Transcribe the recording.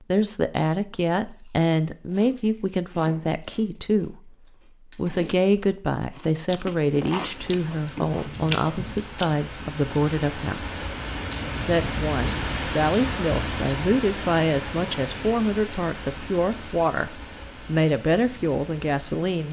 There's the attic yet, and maybe we can find that key too. With a gay goodbye, they separated, each to her home on opposite sides of the boarded-up house. Set 1. Sally's milk, diluted by as much as 400 parts of pure water, made a better fuel than gasoline